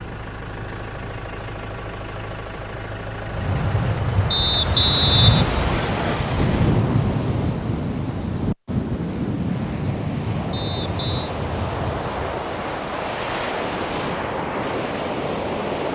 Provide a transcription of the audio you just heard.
(no speech)